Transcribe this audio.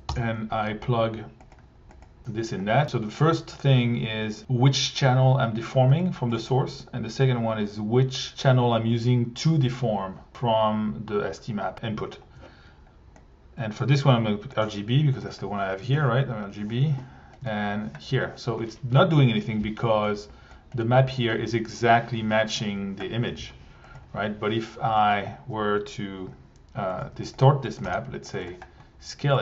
and I plug this in that. So the first thing is which channel I'm deforming from the source, and the second one is which channel I'm using to deform from the STMap input. And for this one, I'm going to put RGB because that's the one I have here, right? I'm RGB and here. So it's not doing anything because the map here is exactly matching the image, right? But if I were to distort this map, let's say scale